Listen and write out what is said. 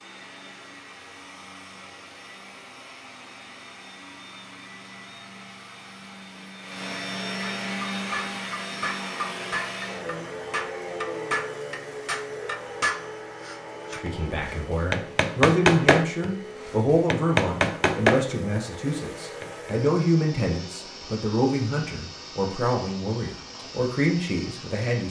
Speaking back and forth, northern New Hampshire, the whole of Vermont, and western Massachusetts had no human tenants but the roving hunter or prowling warrior, or cream cheese with a handy